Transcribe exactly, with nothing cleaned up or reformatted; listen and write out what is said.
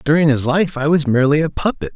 During his life, I was merely a puppet.